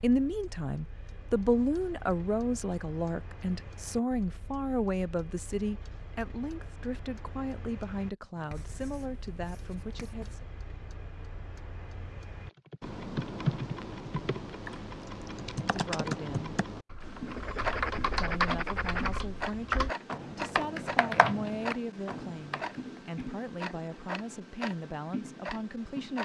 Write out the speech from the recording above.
In the meantime, the balloon arose like a lark and, soaring far away above the city, at length drifted quietly behind a cloud similar to that from which it had... brought it in, selling enough of my household furniture to satisfy a moiety of their claim, and partly by a promise of paying the balance upon completion of